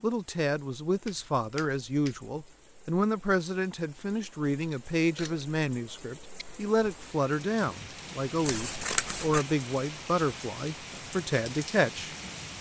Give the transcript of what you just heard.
Little Tad was with his father, as usual, and when the president had finished reading a page of his manuscript, he let it flutter down, like a leaf or a big white butterfly, for Tad to catch.